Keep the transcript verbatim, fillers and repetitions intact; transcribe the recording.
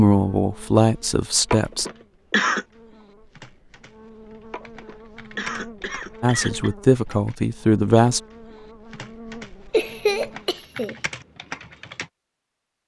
innumerable flights of steps. Passage with difficulty through the vast